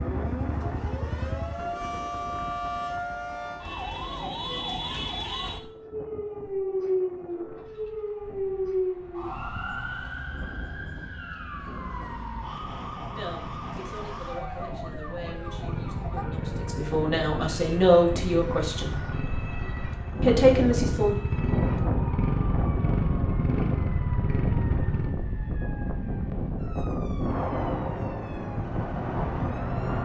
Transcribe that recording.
For now, I say no to your question. Okay, taken, Mrs. Thorne.